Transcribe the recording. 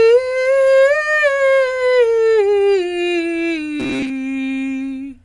(no speech)